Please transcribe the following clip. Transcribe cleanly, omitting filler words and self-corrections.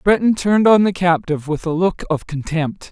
Breton turned on the captive with a look of contempt.